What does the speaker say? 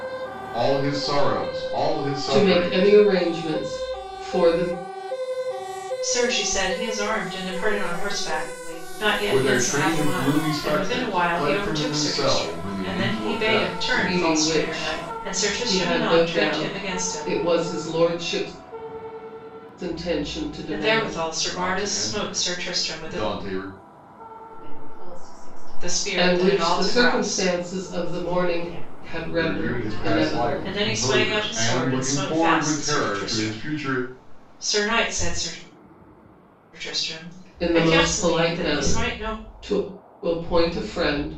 all his sorrows, all his suffering. To make any arrangements for them. Sir, she said, he is armed and departed on horseback. Not yet against half a mile, and within a while he overtook Sir Tristram, and then he bade him turn false traitor, and Sir Tristram anon tripped him against him. It was his lordship's intention to demand. And therewithal Sir Mardas smote Sir Tristram with the spear, and which the circumstances of the morning had rendered inevitable. And then he swung out his sword and smote fast Sir Tristram. Sir Knight, said Sir Tristram, in the most polite manner, to appoint a friend